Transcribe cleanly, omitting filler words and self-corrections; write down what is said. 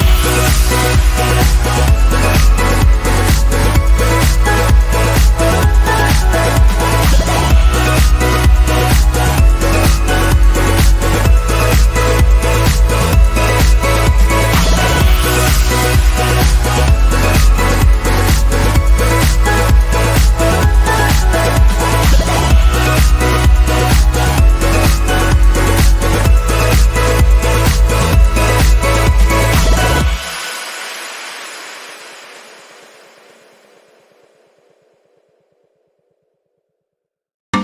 (no speech)